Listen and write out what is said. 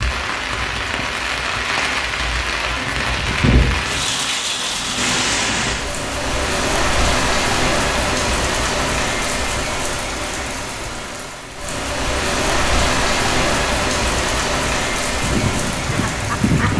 (no speech)